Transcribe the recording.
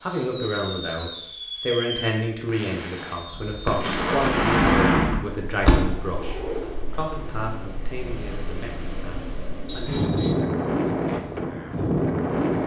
Having looked round about, they were intending to re enter the copse, when a fox, quietly approached with a dragon in the brush, trotted past them tamely as a domestic cat, and disappeared as if taken unharmed.